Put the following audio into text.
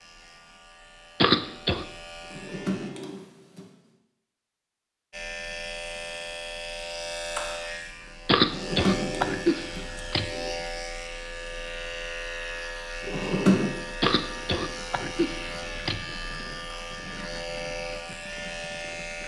(no speech)